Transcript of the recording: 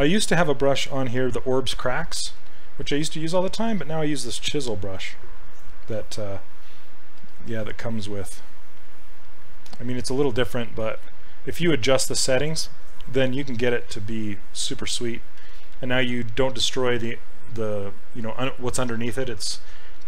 I used to have a brush on here, the Orbs Cracks, which I used to use all the time, but now I use this chisel brush that that comes with. I mean, it's a little different, but if you adjust the settings, then you can get it to be super sweet, and now you don't destroy the what's underneath it. It's